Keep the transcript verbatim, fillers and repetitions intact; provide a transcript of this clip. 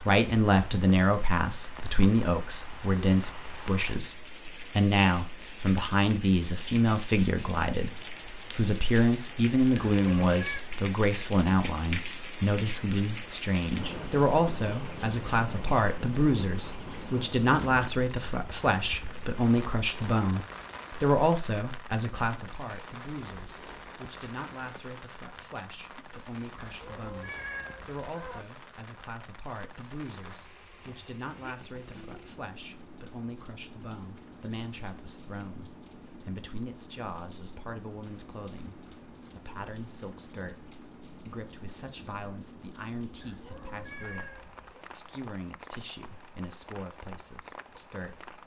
Right and left of the narrow pass, between the oaks, were dense bushes. And now, from behind these a female figure glided, whose appearance even in the gloom was, though graceful in outline, noticeably strange. There were also, as a class apart, the bruisers, which did not lacerate the f- flesh, but only crushed the bone. There were also, as a class apart, the bruisers, which did not lacerate the f- flesh, but only crushed the bone. There were also, as a class apart, the bruisers, which did not lacerate the f- flesh, but only crushed the bone. The man-trap was thrown, and between its jaws was part of a woman's clothing, a patterned silk skirt, gripped with such violence that the iron teeth had passed through it, skewering its tissue in a score of places. Skirt.